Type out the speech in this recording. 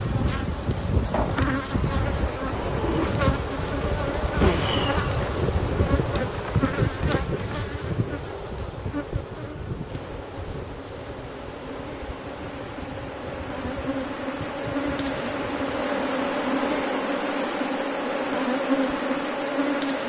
(no speech)